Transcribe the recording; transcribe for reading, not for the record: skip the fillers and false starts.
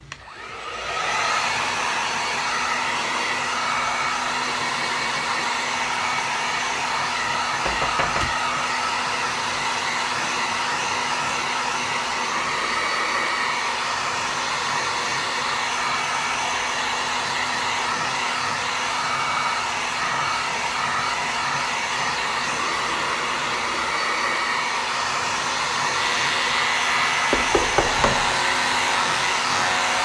(no speech)